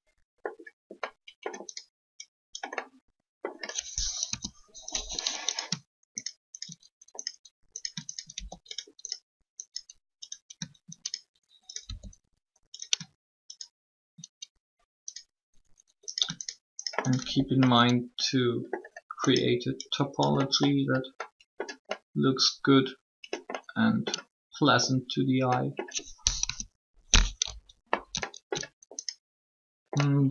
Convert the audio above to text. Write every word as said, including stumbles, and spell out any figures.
And keep in mind to create a topology that looks good and pleasant to the eye. Mm,